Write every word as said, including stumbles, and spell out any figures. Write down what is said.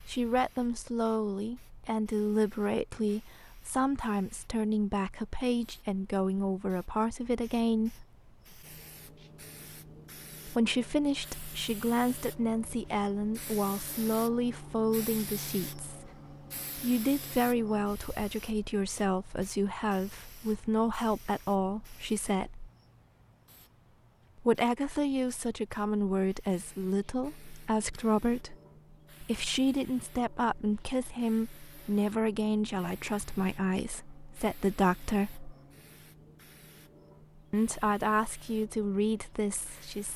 She read them slowly and deliberately, sometimes turning back a page and going over a part of it again. When she finished, she glanced at Nancy Ellen while slowly folding the sheets. "You did very well to educate yourself as you have, with no help at all," she said. "Would Agatha use such a common word as little?" asked Robert. "If she didn't step up and kiss him, never again shall I trust my eyes," said the doctor. "And I'd ask you to read this," she